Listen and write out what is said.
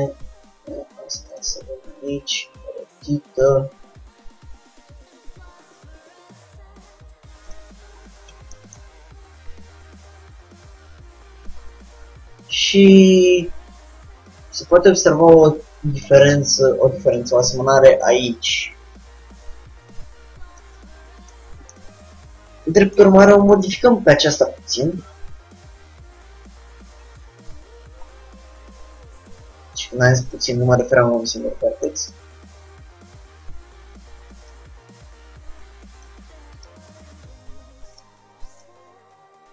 H, kita și se poate observa o diferență, o asemănare aici. Drept urmare, o modificăm pe aceasta puțin. Și când am zis puțin, nu mă referam la un singur vertex.